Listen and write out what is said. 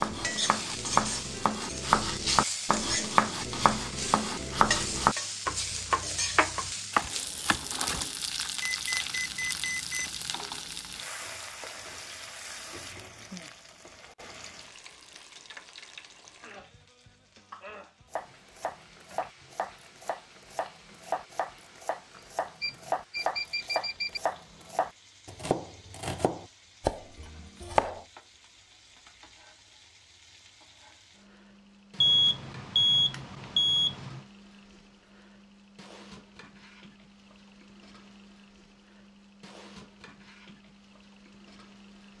(no speech)